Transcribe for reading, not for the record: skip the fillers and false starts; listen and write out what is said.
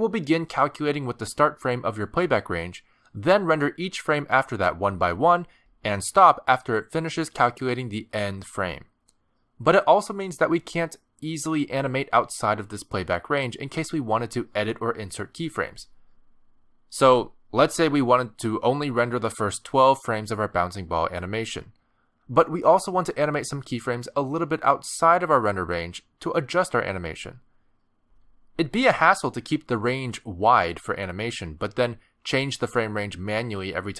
We'll begin calculating with the start frame of your playback range, then render each frame after that one by one, and stop after it finishes calculating the end frame. But it also means that we can't easily animate outside of this playback range in case we wanted to edit or insert keyframes. So let's say we wanted to only render the first 12 frames of our bouncing ball animation. But we also want to animate some keyframes a little bit outside of our render range to adjust our animation. It'd be a hassle to keep the range wide for animation, but then change the frame range manually every time